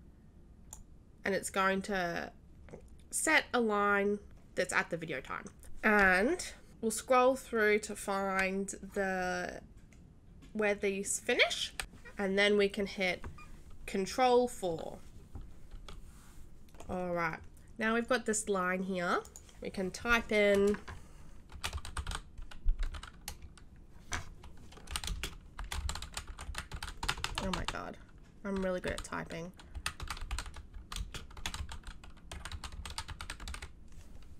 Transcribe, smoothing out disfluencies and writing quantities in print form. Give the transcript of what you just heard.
and it's going to set a line that's at the video time. And we'll scroll through to find where these finish, and then we can hit Control 4. All right, now we've got this line here. We can type in oh my god, I'm really good at typing.